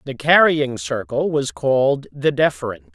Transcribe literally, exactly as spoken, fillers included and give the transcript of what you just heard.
The carrying circle was called the deferent.